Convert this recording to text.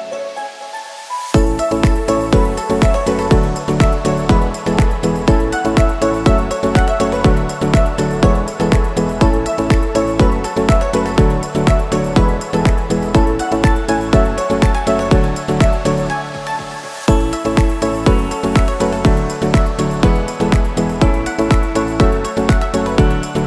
(no speech)